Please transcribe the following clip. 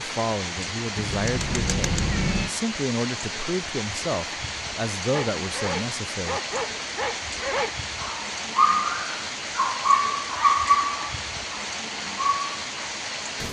folly that he would desire to attain, simply in order to prove to himself, as though that were so necessary.